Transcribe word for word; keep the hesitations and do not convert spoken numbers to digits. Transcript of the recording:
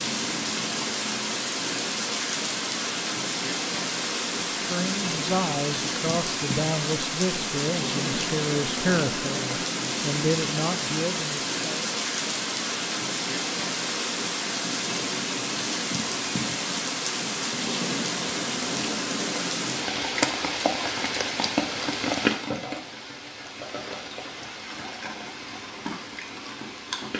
Straining his eyes across the boundless vista of the mysterious territory, and did it not give in its face?